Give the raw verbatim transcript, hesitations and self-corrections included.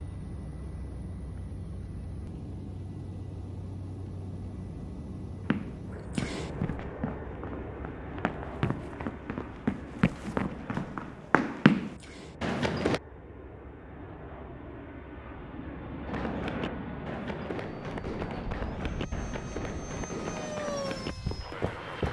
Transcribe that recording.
(no speech)